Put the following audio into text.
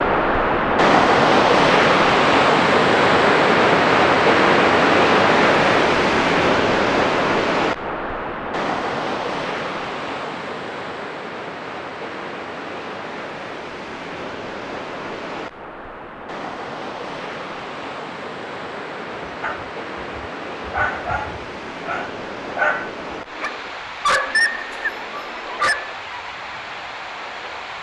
(no speech)